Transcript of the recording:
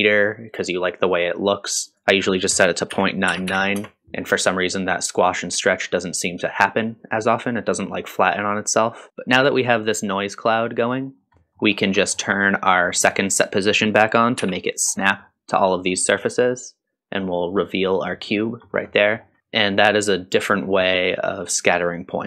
because you like the way it looks. I usually just set it to 0.99, and for some reason that squash and stretch doesn't seem to happen as often. It doesn't like flatten on itself. But now that we have this noise cloud going, we can just turn our second set position back on to make it snap to all of these surfaces, and we'll reveal our cube right there. And that is a different way of scattering points.